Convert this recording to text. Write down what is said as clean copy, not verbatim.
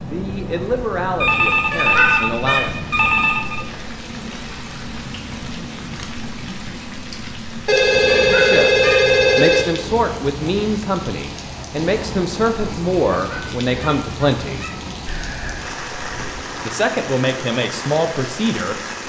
The illiberality of parents in allowing... makes them sort with mean company, and makes them surfeit more when they come to plenty. The second will make him a small proceeder,